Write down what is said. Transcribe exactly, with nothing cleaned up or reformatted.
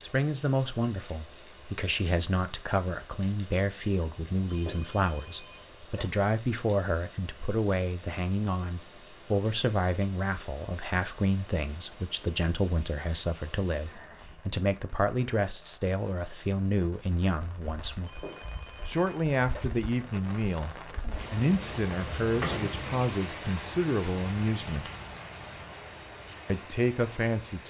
Spring is the most wonderful, because she has not to cover a clean bare field with new leaves and flowers, but to drive before her and to put away the hanging on, over-surviving raffle of half-green things which the gentle winter has suffered to live, and to make the partly dressed stale earth feel new and young once more. Shortly after the evening meal, an incident occurs which causes considerable amusement. I take a fancy